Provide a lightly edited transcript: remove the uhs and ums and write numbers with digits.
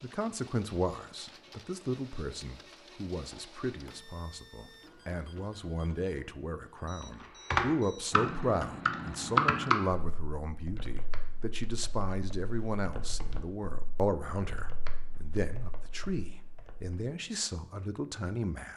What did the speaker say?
The consequence was that this little person, who was as pretty as possible, and was one day to wear a crown, grew up so proud and so much in love with her own beauty that she despised everyone else in the world all around her. And then up the tree, and there she saw a little tiny man